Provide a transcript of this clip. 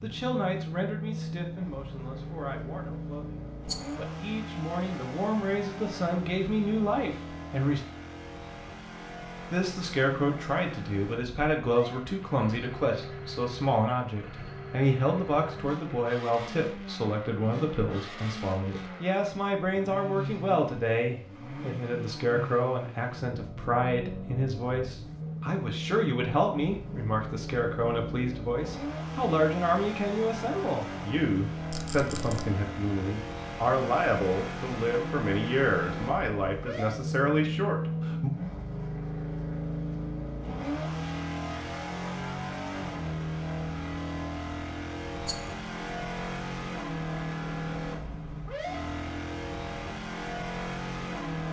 The chill nights rendered me stiff and motionless, for I wore no clothing. But each morning the warm rays of the sun gave me new life, and this the Scarecrow tried to do, but his padded gloves were too clumsy to clutch so small an object, and he held the box toward the boy while Tip selected one of the pills and swallowed it. "Yes, my brains are working well today," admitted the Scarecrow, an accent of pride in his voice. "I was sure you would help me," remarked the Scarecrow in a pleased voice. "How large an army can you assemble?" "You," said the Pumpkinhead gloomily, "are liable to live for many years. My life is necessarily short."